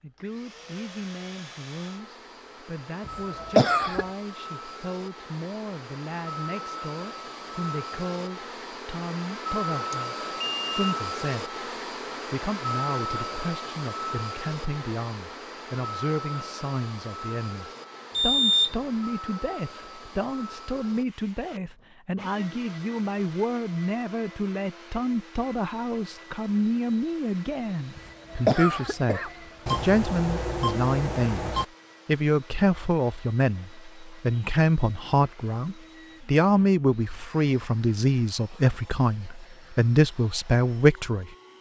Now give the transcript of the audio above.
Good, easy name, Rose. But that was just why she thought more of the lad next door, whom they called Tom Totherville. Sun Tzŭ said, "We come now to the question of encamping beyond, and observing signs of the enemy." "Don't stone me to death! Don't stone me to death! And I'll give you my word never to let Tom Totherhouse come near me again." Confucius said, "A gentleman has 9 aims. If you are careful of your men, and camp on hard ground, the army will be free from disease of every kind, and this will spell victory.